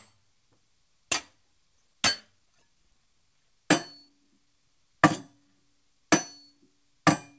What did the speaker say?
(no speech)